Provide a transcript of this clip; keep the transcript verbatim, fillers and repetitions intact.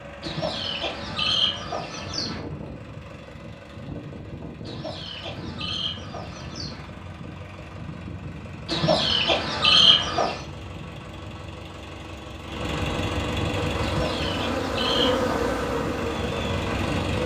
(no speech)